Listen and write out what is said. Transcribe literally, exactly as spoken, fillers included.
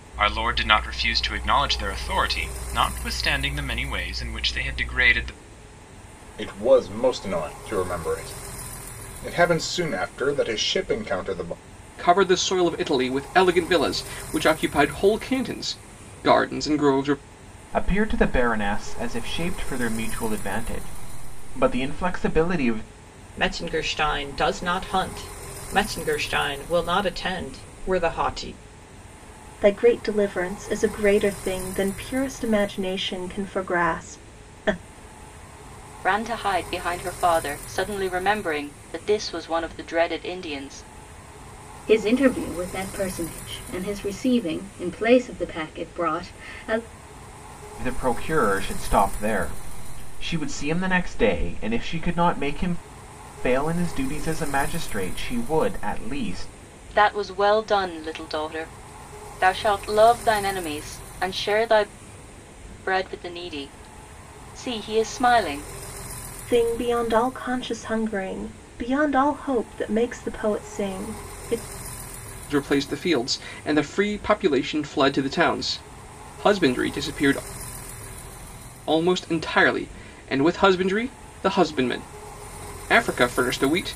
Our Lord did not refuse to acknowledge their authority, notwithstanding the many ways in which they had degraded the... It was most annoying to remember it. It happened soon after that a ship encountered the... covered the soil of Italy with elegant villas, which occupied whole cantons. Gardens and groves were... appeared to the Baroness as if shaped for their mutual advantage. But the inflexibility of... Metzengerstein does not hunt. Metzengerstein will not attend, were the haughty. Thy great deliverance is a greater thing than purest imagination can forgrasp. Uh. Ran to hide behind her father, suddenly remembering that this was one of the dreaded Indians. His interview with that personage, and his receiving, in place of the packet brought, a... The procurer should stop there. She would see him the next day, and if she could not make him fail in his duties as a magistrate, she would, at least... That was well done, little daughter. Thou shalt love thine enemies, and share thy bread with the needy. See, he is smiling. Thing beyond all conscious hungering, beyond all hope that makes the poet sing. It replaced the fields, and the free population fled to the towns. Husbandry disappeared almost entirely, and with husbandry, the husbandman. Africa furnished the wheat,